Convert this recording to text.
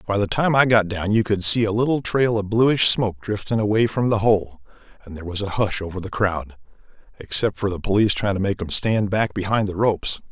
By the time I got down, you could see a little trail of bluish smoke drifting away from the hole, and there was a hush over the crowd, except for the police trying to make them stand back behind the ropes.